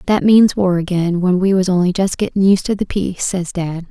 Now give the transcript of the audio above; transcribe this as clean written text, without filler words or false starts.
That means war again when we was only just getting used to the peace, says Dad.